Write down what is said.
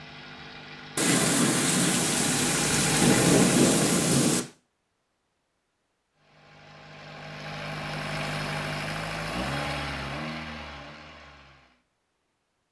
(no speech)